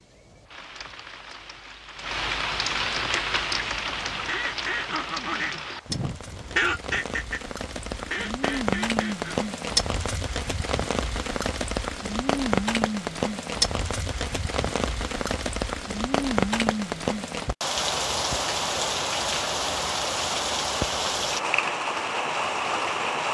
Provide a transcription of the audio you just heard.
(no speech)